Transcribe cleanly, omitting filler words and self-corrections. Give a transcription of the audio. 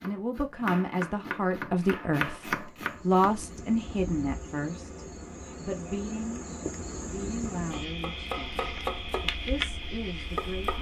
and it will become as the heart of the earth, lost and hidden at first, but beating louder each day. This is the great